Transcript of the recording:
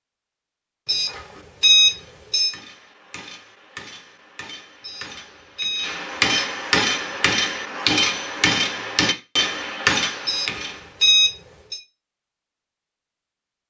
(no speech)